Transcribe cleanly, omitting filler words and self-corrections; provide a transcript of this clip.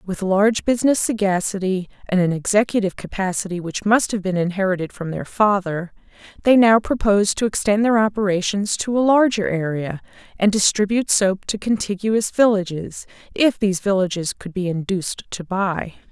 With large business sagacity and an executive capacity which must have been inherited from their father, they now proposed to extend their operations to a larger area and distribute soap to contiguous villages, if these villages could be induced to buy.